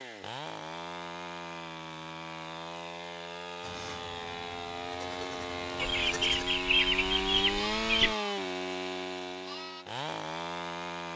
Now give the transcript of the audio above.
(no speech)